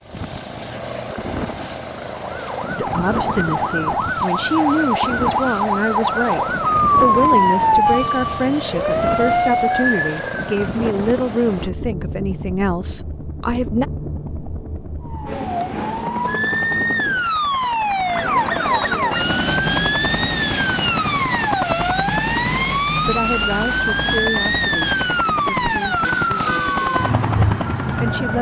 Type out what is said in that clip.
The obstinacy, when she knew she was wrong and I was right, the willingness to break our friendship at the first opportunity, gave me little room to think of anything else. I have not... But I had roused her curiosity, her painful, eager curiosity, and she